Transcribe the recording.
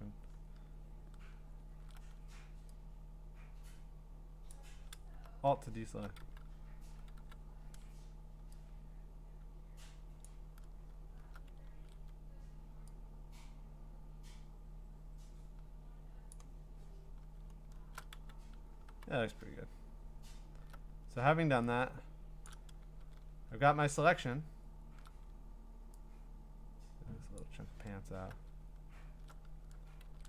Ought to do so. Yeah, that looks pretty good. So having done that, I've got my selection. This little chunk of pants out.